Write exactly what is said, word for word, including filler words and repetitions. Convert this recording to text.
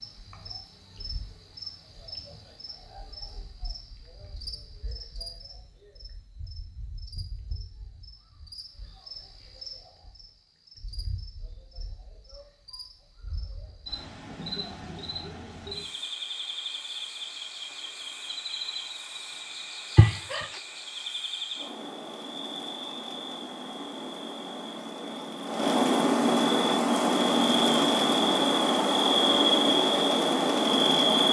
(no speech)